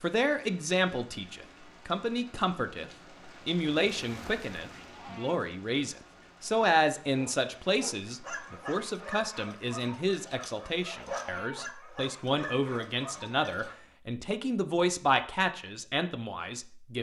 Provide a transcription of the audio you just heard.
For their example teacheth, company comforteth, emulation quickeneth, glory raiseth. So as in such places, the force of custom is in his exaltation. Errors, placed one over against another, and taking the voice by catches, anthem-wise,